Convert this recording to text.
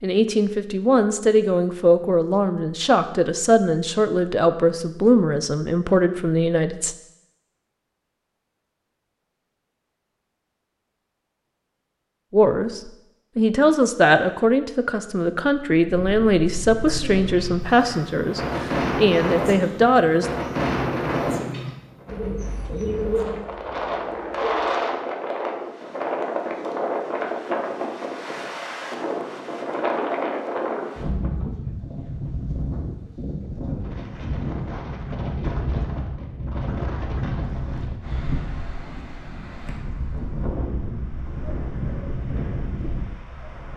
In 1851, steady-going folk were alarmed and shocked at a sudden and short-lived outburst of bloomerism imported from the United States. Wars. He tells us that, according to the custom of the country, the landladies sup with strangers and passengers, and, if they have daughters,